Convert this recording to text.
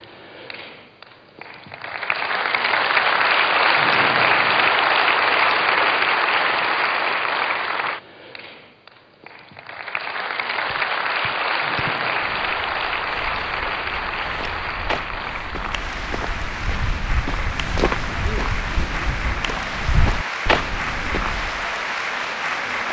(no speech)